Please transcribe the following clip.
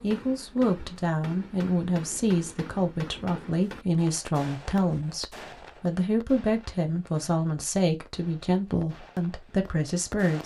Eagle swooped down and would have seized the culprit roughly in his strong talons, but the hoopoe begged him, for Salmon's sake, to be gentle, and the pretty birds